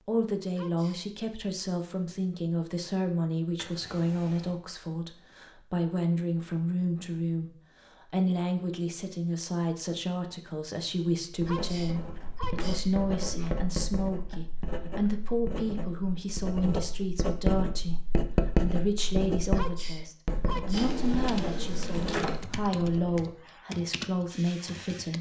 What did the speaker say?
All the day long she kept herself from thinking of the ceremony which was going on at Oxford, by wandering from room to room, and languidly setting aside such articles as she wished to return. It was noisy and smoky, and the poor people whom he saw in the streets were dirty, and the rich ladies overdressed, and not a man that she saw, high or low, had his clothes made to fit him.